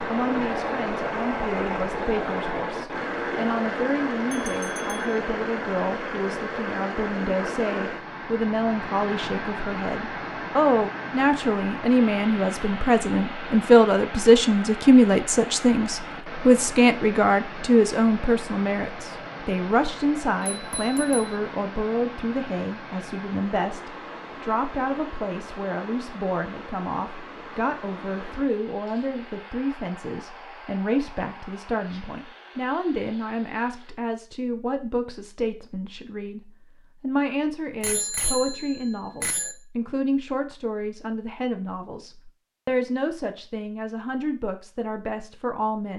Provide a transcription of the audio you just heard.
Among these friends at one period was the baker's horse, and on a very rainy day I heard the little girl, who was looking out of the window, say, with a melancholy shake of her head, "Oh, naturally, any man who has been president and filled other positions accumulates such things, with scant regard to his own personal merits." They rushed inside, clambered over or burrowed through the hay, as suited them best, dropped out of a place where a loose board had come off, got over, through, or under the 3 fences, and raced back to the starting point. Now and then I am asked as to what books a statesman should read, and my answer is poetry and novels, including short stories under the head of novels. There is no such thing as 100 books that are best for all men.